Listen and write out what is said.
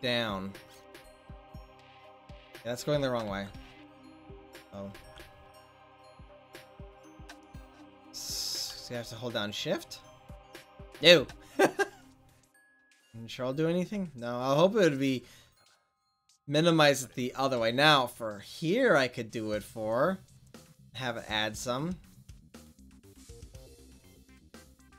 down. Yeah, that's going the wrong way. Oh. So you have to hold down shift? No! Can Charl do anything? No, I hope it would be minimize it the other way. Now, for here I could do it for. Have it add some.